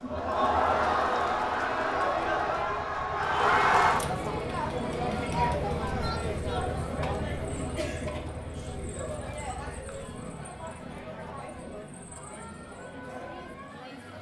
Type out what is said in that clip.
(no speech)